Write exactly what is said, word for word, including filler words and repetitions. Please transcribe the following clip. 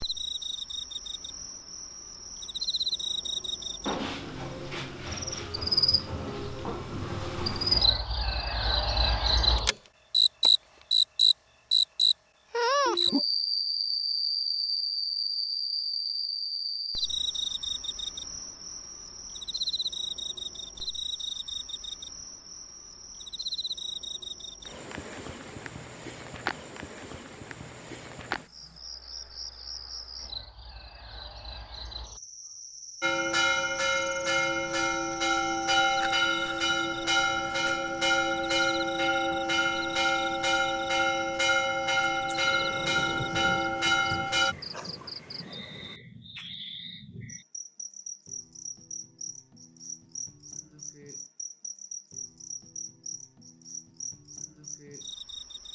Lo que